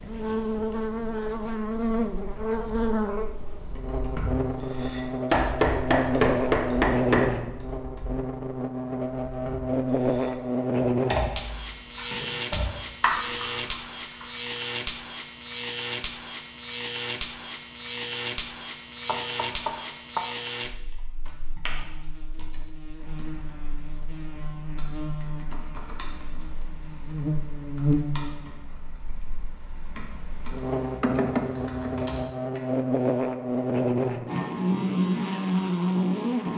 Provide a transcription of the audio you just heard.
(no speech)